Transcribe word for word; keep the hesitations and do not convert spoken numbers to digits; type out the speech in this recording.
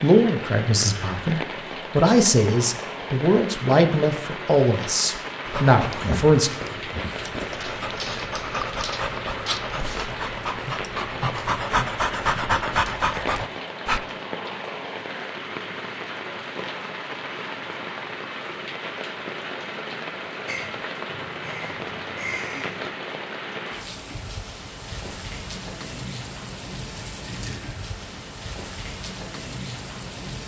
"Lord," cried Missus Parker, "what I say is, the world's wide enough for all of us. Now, for instance,